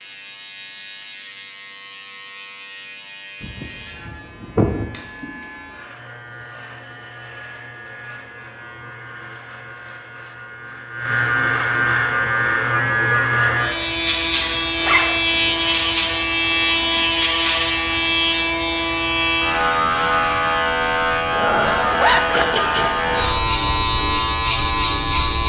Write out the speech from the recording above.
(no speech)